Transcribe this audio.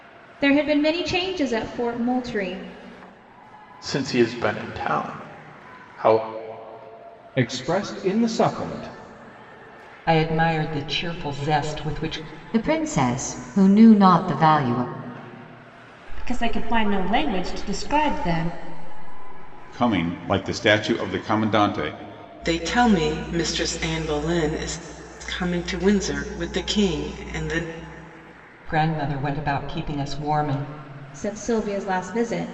There had been many changes at Fort Moultrie since he has been in town. How expressed in the supplement. I admired the cheerful zest with which the princess, who knew not the value of, because I could find no language to describe them. Coming like the statue of the Commandante. They tell me Mistress Anne Boleyn is coming to Windsor with the king, and then grandmother went about keeping us warm and since Sylvia's last visit.